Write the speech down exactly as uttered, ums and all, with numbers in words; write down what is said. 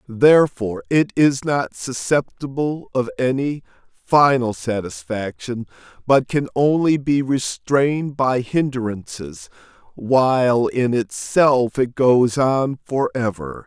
Therefore, it is not susceptible of any final satisfaction, but can only be restrained by hindrances, while in itself it goes on forever.